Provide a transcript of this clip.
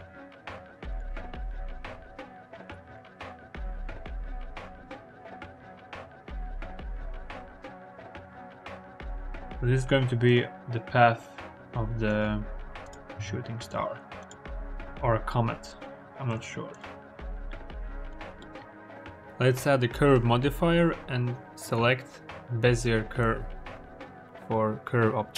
This is going to be the path of the shooting star or a comet, I'm not sure. Let's add the curve modifier and select Bezier curve for curve object.